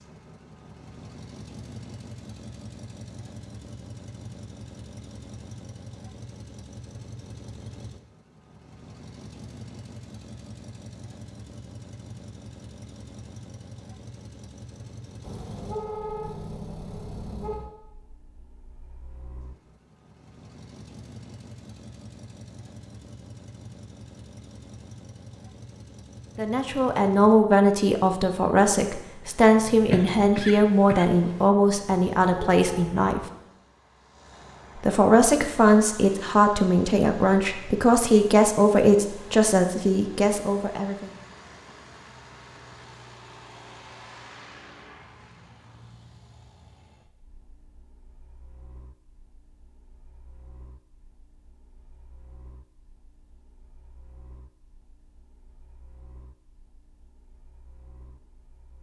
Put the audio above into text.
The natural and normal vanity of the thoracic stands him in hand here more than in almost any other place in life. The thoracic finds it hard to maintain a grudge because he gets over it just as he gets over everything.